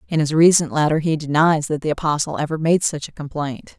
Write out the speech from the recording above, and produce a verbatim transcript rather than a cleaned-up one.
In his recent letter, he denies that the apostle ever made such a complaint.